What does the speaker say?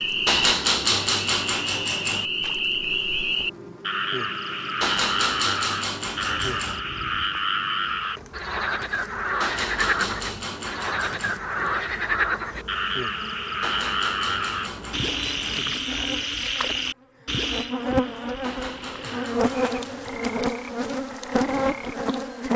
(no speech)